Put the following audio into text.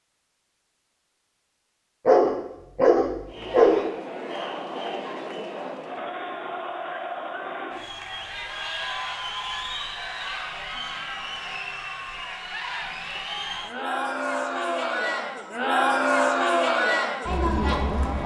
(no speech)